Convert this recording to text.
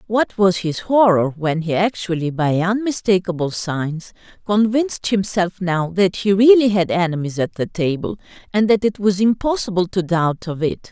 What was his horror when he actually, by unmistakable signs, convinced himself now that he really had enemies at the table and that it was impossible to doubt of it.